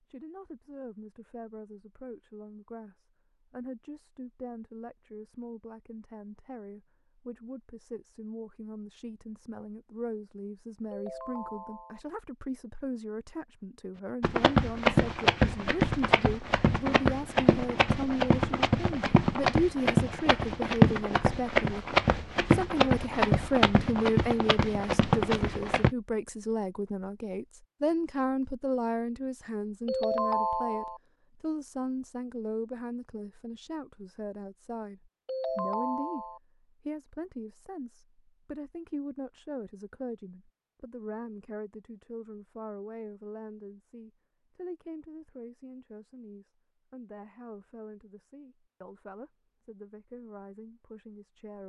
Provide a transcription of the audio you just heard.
She did not observe Mr. Fairbrother's approach along the grass, and had just stooped down to lecture a small black and tan terrier, which would persist in walking on the sheet and smelling at the rose leaves as Mary sprinkled them. "I shall have to presuppose your attachment to her, and to end on the subject as you wish me to do, will be asking her to tell me whether she will kill me. But duty has a trick of behaving unexpectedly, something like a heavy friend whom we have amiably asked to visit us, and who breaks his leg within our gates." Then Karen put the lyre into his hands and taught him how to play it, till the sun sank low behind the cliff and a shout was heard outside. "No, indeed. He has plenty of sense, but I think he would not show it as a clergyman." But the ram carried the two children far away over land and sea, till he came to the Thracian Chersonese, and there Hal fell into the sea. "Old fellow," said the vicar, rising, pushing his chair